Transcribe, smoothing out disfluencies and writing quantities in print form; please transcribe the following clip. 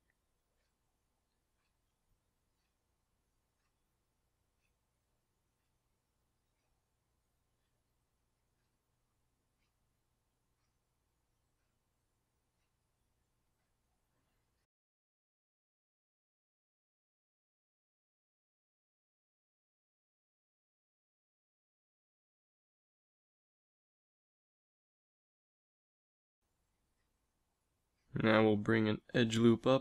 Now we'll bring an edge loop up.